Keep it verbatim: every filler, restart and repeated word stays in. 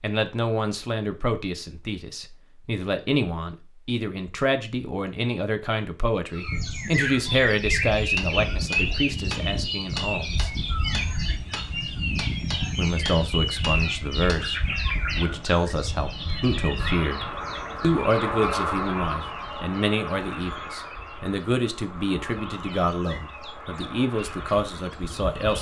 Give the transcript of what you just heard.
and let no one slander Proteus and Thetis. Neither let anyone, either in tragedy or in any other kind of poetry, introduce Hera disguised in the likeness of a priestess asking an alms. We must also expunge the verse, which tells us how Pluto feared. Two are the goods of human life, and many are the evils. And the good is to be attributed to God alone, but the evils, the causes, are to be sought elsewhere.